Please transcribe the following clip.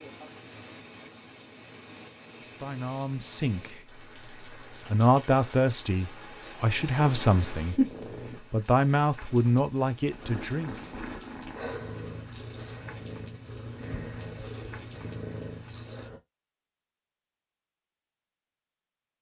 If thine arms sink, and art thou thirsty, I should have something, but thy mouth would not like it to drink.